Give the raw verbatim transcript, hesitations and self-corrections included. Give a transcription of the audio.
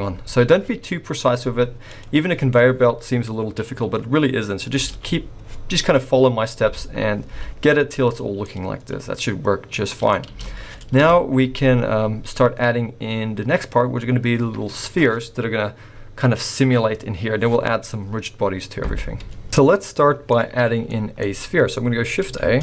So don't be too precise with it. Even a conveyor belt seems a little difficult, but it really isn't. So just keep, just kind of follow my steps and get it till it's all looking like this. That should work just fine. Now we can um, start adding in the next part, which are going to be the little spheres that are going to kind of simulate in here. Then we'll add some rigid bodies to everything. So let's start by adding in a sphere. So I'm going to go Shift A,